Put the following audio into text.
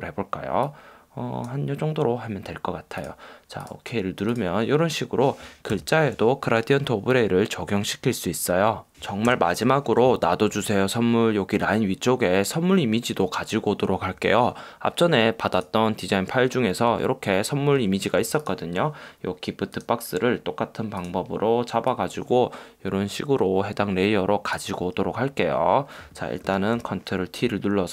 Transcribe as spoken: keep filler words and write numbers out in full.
해볼까요? 어, 한 요 정도로 하면 될 것 같아요. 자, 오케이를 누르면 이런 식으로 글자에도 그라디언트 오브레이를 적용시킬 수 있어요. 정말 마지막으로 놔둬주세요 선물, 여기 라인 위쪽에 선물 이미지도 가지고 오도록 할게요. 앞전에 받았던 디자인 파일 중에서 이렇게 선물 이미지가 있었거든요. 요 기프트 박스를 똑같은 방법으로 잡아가지고 이런 식으로 해당 레이어로 가지고 오도록 할게요. 자, 일단은 컨트롤 T를 눌러서